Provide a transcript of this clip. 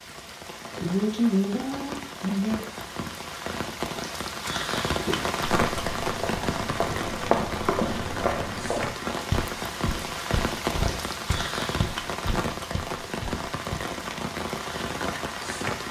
(no speech)